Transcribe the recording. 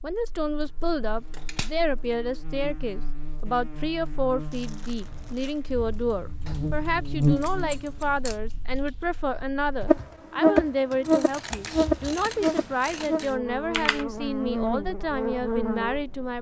When the stone was pulled up, there appeared a staircase, about 3 or 4 feet deep, leading to a door. Perhaps you do not like your father's and would prefer another. I will endeavor to help you. Do not be surprised at your never having seen me all the time you have been married to my